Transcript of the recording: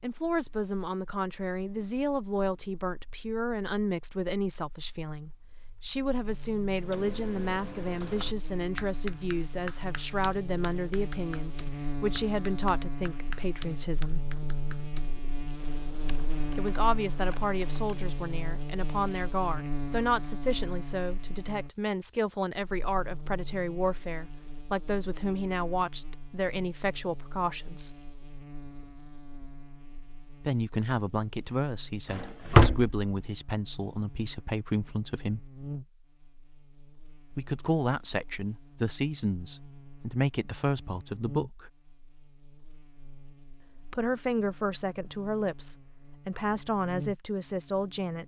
In Flora's bosom, on the contrary, the zeal of loyalty burnt pure and unmixed with any selfish feeling. She would have as soon made religion the mask of ambitious and interested views as have shrouded them under the opinions which she had been taught to think patriotism. It was obvious that a party of soldiers were near, and upon their guard, though not sufficiently so to detect men skillful in every art of predatory warfare, like those with whom he now watched their ineffectual precautions. "Then you can have a blanket verse," he said, scribbling with his pencil on a piece of paper in front of him. "We could call that section 'The Seasons,' and make it the first part of the book." Put her finger for a second to her lips, and passed on as if to assist old Janet,